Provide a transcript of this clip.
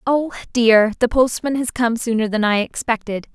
Oh dear, the postman has come sooner than I expected.